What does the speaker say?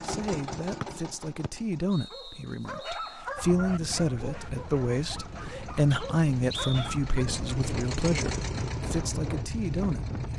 "Say, that fits like a T, don't it?" he remarked, feeling the set of it at the waist and eyeing it from a few paces with real pleasure. "Fits like a T, don't it?"